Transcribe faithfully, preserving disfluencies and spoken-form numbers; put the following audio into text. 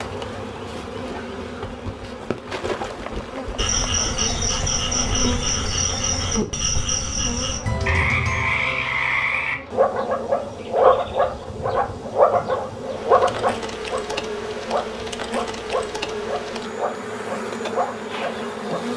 (no speech)